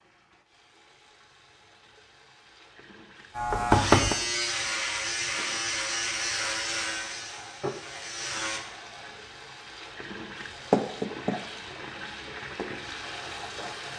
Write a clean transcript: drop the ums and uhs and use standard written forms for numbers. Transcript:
(no speech)